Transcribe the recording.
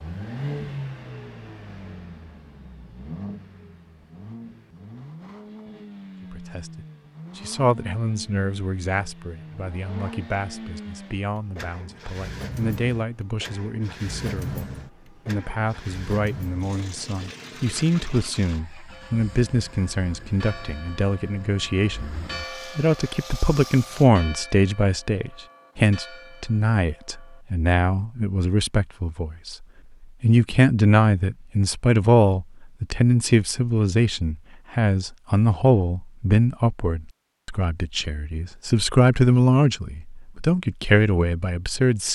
She protested. She saw that Helen's nerves were exasperated by the unlucky Bass business beyond the bounds of politeness. In the daylight, the bushes were inconsiderable, and the path was bright in the morning sun. You seem to assume, when a business concerns conducting a delicate negotiation, it ought to keep the public informed stage by stage, can't deny it. And now it was a respectful voice. And you can't deny that, in spite of all, the tendency of civilization has, on the whole, been upward. Subscribe to charities, subscribe to them largely, but don't get carried away by absurd